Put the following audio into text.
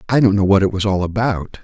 I don't know what it was all about.